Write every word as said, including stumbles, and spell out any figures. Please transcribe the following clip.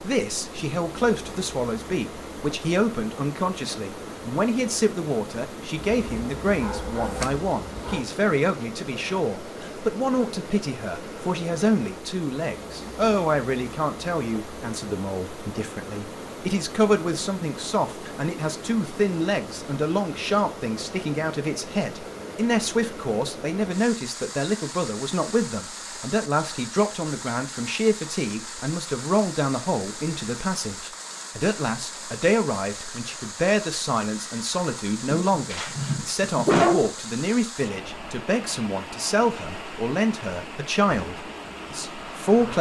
This she held close to the swallow's beak, which he opened unconsciously, and when he had sipped the water, she gave him the grains one by one. He's very ugly, to be sure, but one ought to pity her, for she has only two legs. Oh, I really can't tell you, answered the mole indifferently. It is covered with something soft, and it has two thin legs and a long sharp thing sticking out of its head. In their swift course, they never noticed that their little brother was not with them, and at last he dropped on the ground from sheer fatigue and must have rolled down the hole into the passage. And at last a day arrived when she could bear the silence and solitude no longer, and set off to walk to the nearest village to beg someone to sell her or lend her a child. Four